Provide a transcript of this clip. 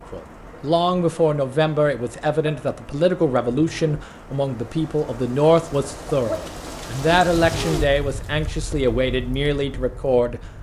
Long before November, it was evident that the political revolution among the people of the North was thorough, and that election day was anxiously awaited merely to record